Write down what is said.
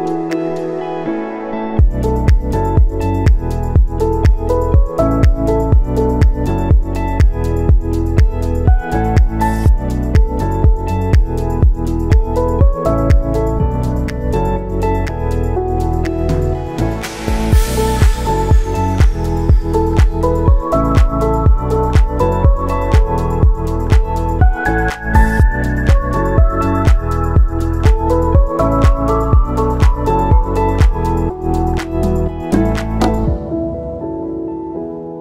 (no speech)